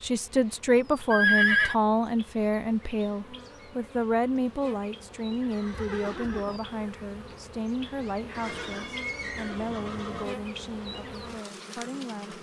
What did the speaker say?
She stood straight before him, tall and fair and pale, with the red maple light streaming in through the open door behind her, staining her light house dress and mellowing the golden sheen of her hair, parting loud.